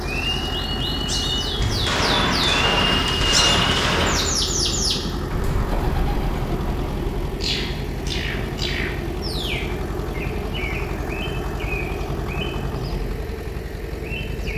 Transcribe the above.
(no speech)